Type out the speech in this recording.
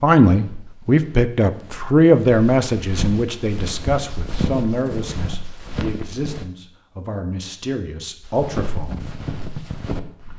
Finally, we've picked up 3 of their messages in which they discuss with some nervousness the existence of our mysterious ultraphone.